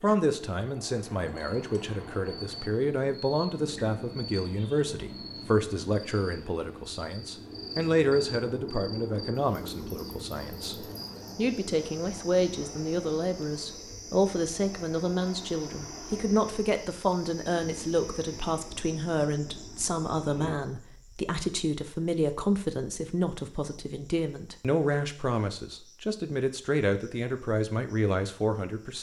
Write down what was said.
From this time, and since my marriage, which had occurred at this period, I have belonged to the staff of McGill University, first as lecturer in political science, and later as head of the Department of Economics and Political Science. You'd be taking less wages than the other labourers, all for the sake of another man's children. He could not forget the fond and earnest look that had passed between her and some other man, the attitude of familiar confidence, if not of positive endearment. No rash promises, just admitted straight out that the enterprise might realize 400%